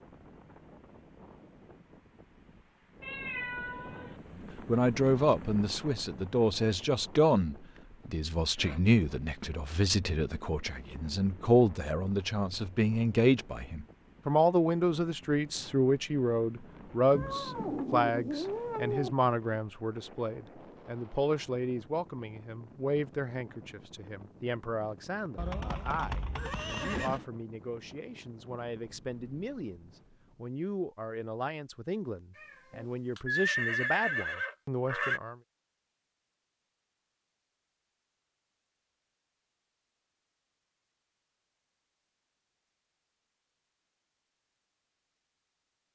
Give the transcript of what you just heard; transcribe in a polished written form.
When I drove up and the Swiss at the door says, "Just gone," the izvozchik knew that Nekhludoff visited at the Korchagins and called there on the chance of being engaged by him. From all the windows of the streets through which he rode, rugs, flags, and his monograms were displayed, and the Polish ladies welcoming him waved their handkerchiefs to him. The Emperor Alexander, not I. You offer me negotiations when I have expended millions, when you are in alliance with England, and when your position is a bad one. The Western Army.